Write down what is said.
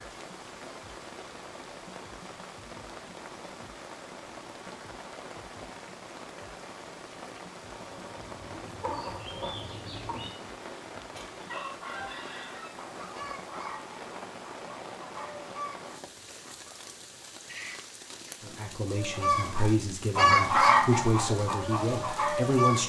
Acclamations and praise is given him which way soever he will. Everyone's